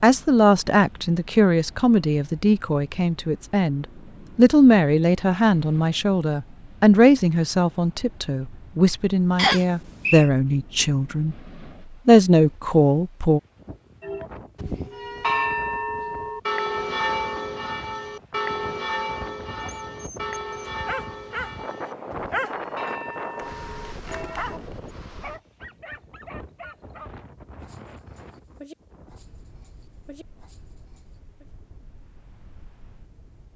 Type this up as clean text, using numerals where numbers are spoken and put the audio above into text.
As the last act in the curious comedy of the decoy came to its end, little Mary laid her hand on my shoulder, and raising herself on tiptoe, whispered in my ear, "They're only children. There's no call, poor..."